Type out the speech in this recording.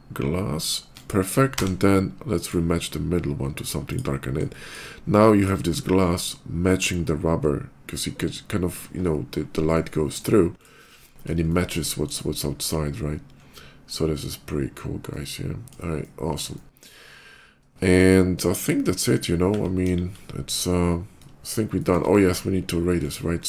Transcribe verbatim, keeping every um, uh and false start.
glass. Perfect. And then let's rematch the middle one to something darker in. Now you have this glass matching the rubber, because it gets kind of, you know, the, the light goes through and it matches what's what's outside, right? So this is pretty cool, guys. Yeah. All right. Awesome. And I think that's it, you know. I mean, it's, uh, I think we're done. Oh, yes, we need to radius, right?